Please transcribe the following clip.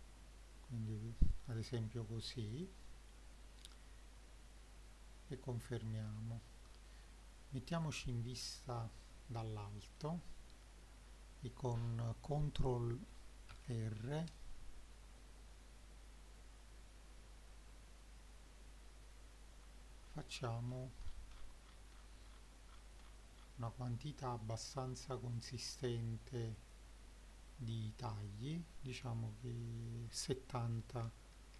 quindi ad esempio così, e confermiamo. Mettiamoci in vista dall'alto e con CTRL R facciamo una quantità abbastanza consistente di tagli, diciamo che 70